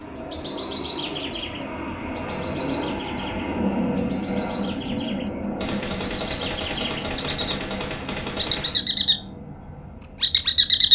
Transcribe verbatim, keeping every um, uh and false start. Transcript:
(no speech)